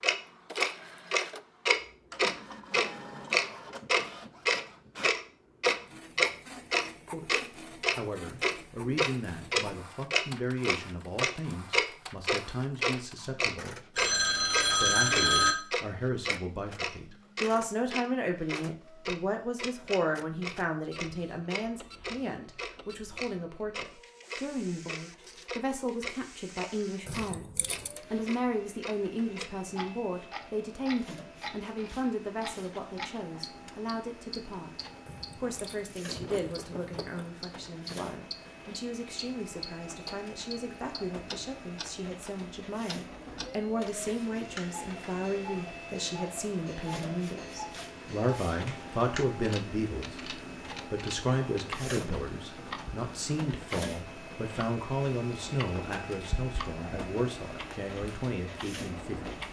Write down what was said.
However, a region that, by the flux and variation of all things, must at times be susceptible, but afterwards our heresy will bifurcate. He lost no time in opening it, and what was his horror when he found that it contained a man's hand, which was holding the portrait. During the voyage, the vessel was captured by English pirates, and as Mary was the only English person on board, they detained her, and having plundered the vessel of what they chose, allowed it to depart. Of course, the first thing she did was to look at her own reflection in the water, and she was extremely surprised to find that she was exactly like the shepherds she had so much admired, and wore the same white dress and flowery wreath that she had seen in the painted windows. Larvae, thought to have been of beetles, but described as caterpillars, not seen to fall, but found crawling on the snow after a snowstorm at Warsaw, January 20th, 1850.